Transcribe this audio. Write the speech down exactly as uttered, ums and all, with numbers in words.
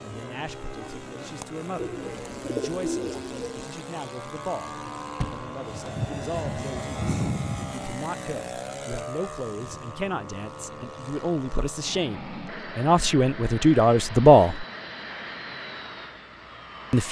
And Ash will take pictures to her mother. And Joy says she should now go to the ball. And her mother said, "It is all Joy's. You cannot go. You have no clothes and cannot dance, and you would only put us to shame." And off she went with her two daughters to the ball.